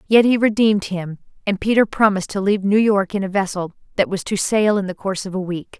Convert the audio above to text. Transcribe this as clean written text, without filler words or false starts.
Yet he redeemed him, and Peter promised to leave New York in a vessel that was to sail in the course of a week.